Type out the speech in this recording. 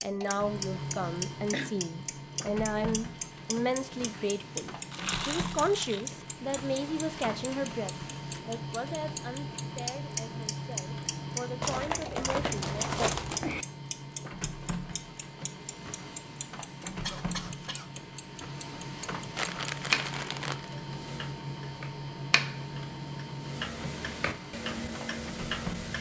and now you've come unseen, and I'm immensely grateful. She was conscious that Maisie was catching her breath, was as unprepared as herself for the torrent of emotions that followed.